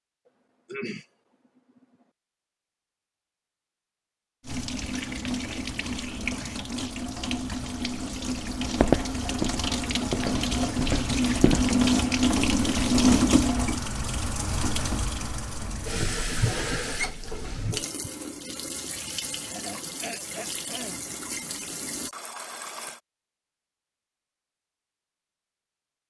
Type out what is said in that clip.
(no speech)